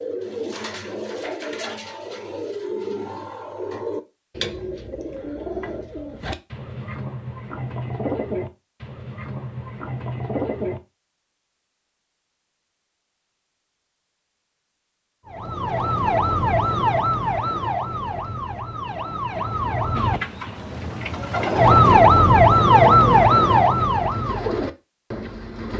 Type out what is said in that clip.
(no speech)